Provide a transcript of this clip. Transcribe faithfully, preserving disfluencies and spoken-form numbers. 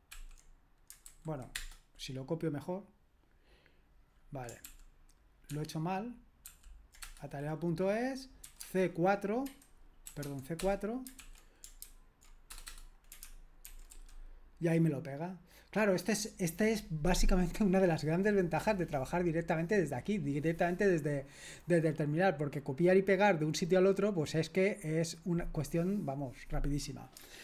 Bueno, si lo copio mejor. Vale. Lo he hecho mal. Atareado.es. C cuatro. Perdón, C cuatro. Y ahí me lo pega. Claro, este es, este es básicamente una de las grandes ventajas de trabajar directamente desde aquí, directamente desde, desde el terminal, porque copiar y pegar de un sitio al otro, pues es que es una cuestión, vamos, rapidísima.